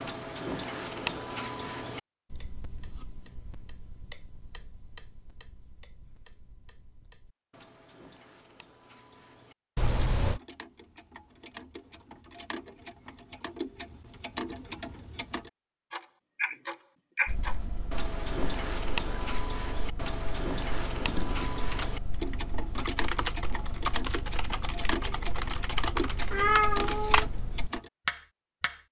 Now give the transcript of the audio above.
(no speech)